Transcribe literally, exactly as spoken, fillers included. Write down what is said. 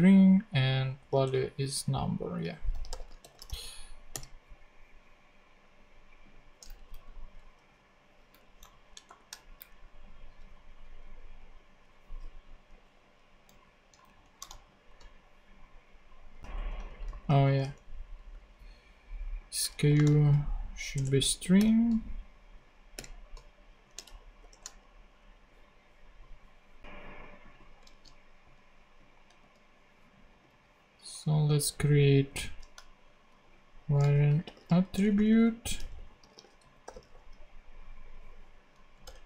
string and value is number. Yeah. Oh yeah. S K U should be string. So let's create variant attribute.